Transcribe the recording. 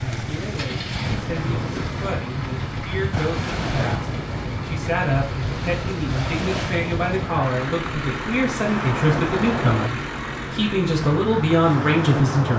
Yay! Teddy was funny, but fear drove her fast. She sat up and, protecting the indignant spaniel by the collar, looked with a queer sudden interest at the newcomer, keeping just a little beyond range of his endurance.